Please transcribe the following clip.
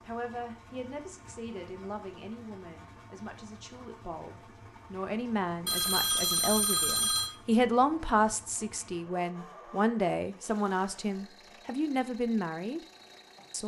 However, he had never succeeded in loving any woman as much as a tulip bulb, nor any man as much as an Elzevir. He had long passed 60 when, one day, someone asked him, "Have you never been married?"